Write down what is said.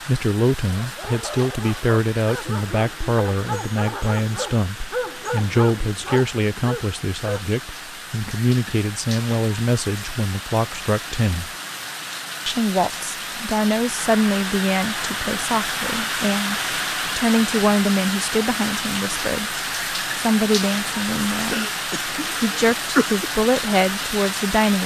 Mr. Lowton had still to be ferreted out from the back parlour of the Magpie and Stump, and Job had scarcely accomplished this object and communicated Sam Weller's message when the clock struck 10. Waltz. D'Arnot suddenly began to play softly, and, turning to one of the men who stood behind him, whispered, "Somebody dancing in there." He jerked his bullet head towards the dining